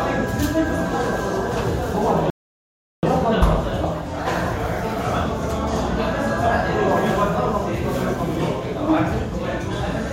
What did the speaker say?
(no speech)